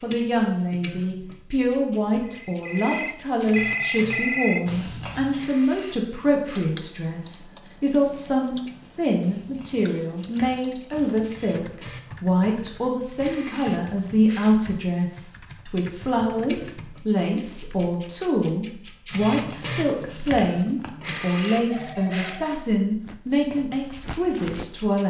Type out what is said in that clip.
For the young lady, pure white or light colours should be worn, and the most appropriate dress is of some thin material made over silk, white or the same colour as the outer dress, with flowers, lace or tulle, white silk plain or lace over satin make an exquisite toilette.